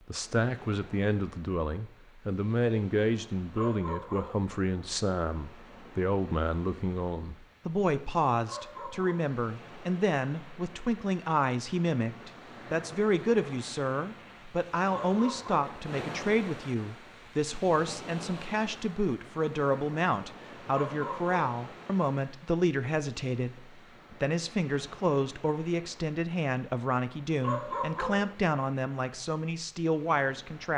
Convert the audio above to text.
The stack was at the end of the dwelling, and the men engaged in building it were Humphrey and Sam, the old man looking on. The boy paused to remember, and then, with twinkling eyes, he mimicked, "That's very good of you, sir, but I'll only stop to make a trade with you. This horse and some cash to boot for a durable mount out of your corral." For a moment the leader hesitated. Then his fingers closed over the extended hand of Ronicky Doone and clamped down on them like so many steel wires contracted.